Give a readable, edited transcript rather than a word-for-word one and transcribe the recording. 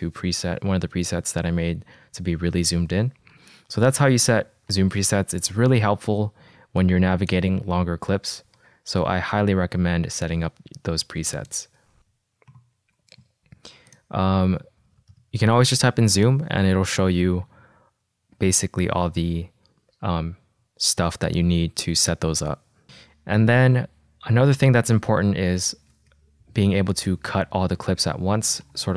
one of the presets that I made to be really zoomed in. So that's how you set zoom presets. It's really helpful when you're navigating longer clips. So I highly recommend setting up those presets. You can always just type in zoom and it'll show you basically all the stuff that you need to set those up. And then another thing that's important is being able to cut all the clips at once, sort